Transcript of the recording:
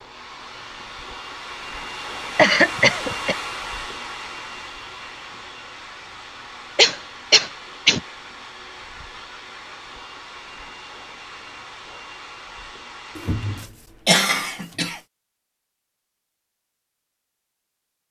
(no speech)